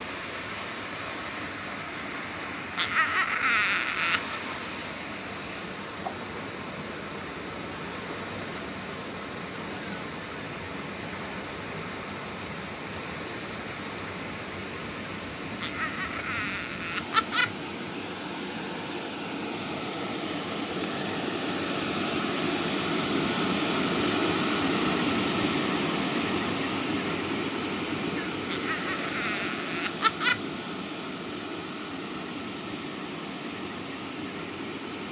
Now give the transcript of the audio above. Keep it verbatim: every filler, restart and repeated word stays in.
(no speech)